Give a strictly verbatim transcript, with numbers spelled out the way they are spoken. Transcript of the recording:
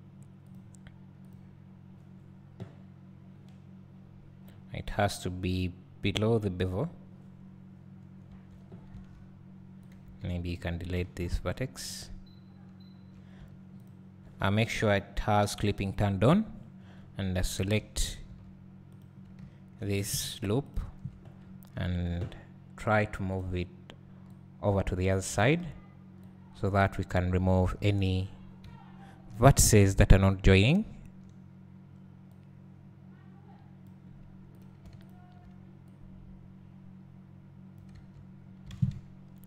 It has to be below the bevel. Maybe you can delete this vertex. Uh, make sure it has clipping turned on, and uh, select this loop and try to move it over to the other side so that we can remove any vertices that are not joining.